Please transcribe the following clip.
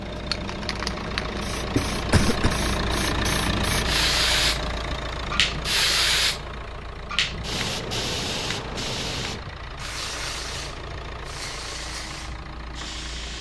(no speech)